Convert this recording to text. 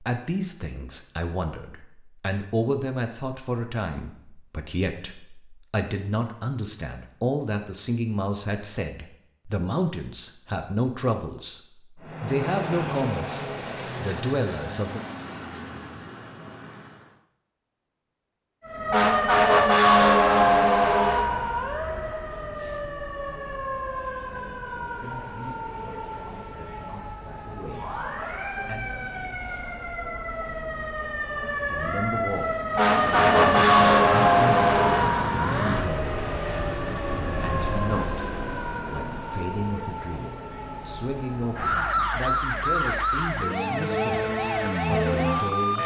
At these things I wondered, and over them I thought for a time, but yet I did not understand all that the Singing Mouse had said. The mountains have no troubles. They have no commerce. The dwellers of the swinging open by some careless angels' mischievous,